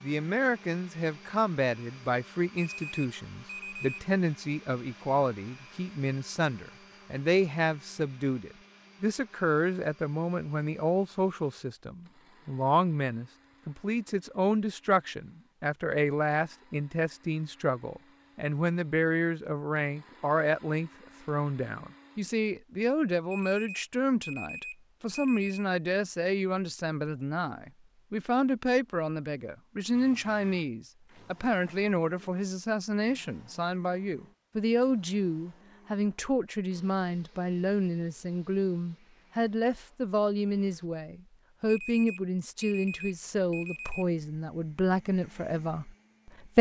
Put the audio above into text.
The Americans have combated by free institutions the tendency of equality to keep men asunder, and they have subdued it. This occurs at the moment when the old social system, long menaced, completes its own destruction after a last intestine struggle, and when the barriers of rank are at length thrown down. You see, the old devil murdered Sturm tonight. For some reason, I dare say you understand better than I. We found a paper on the beggar, written in Chinese, apparently an order for his assassination, signed by you. For the old Jew, having tortured his mind by loneliness and gloom, had left the volume in his way, hoping it would instill into his soul the poison that would blacken it forever.